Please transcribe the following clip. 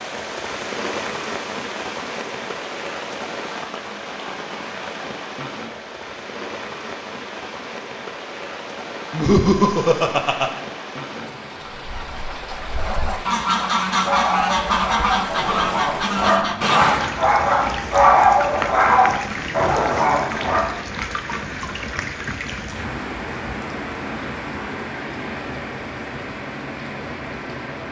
(no speech)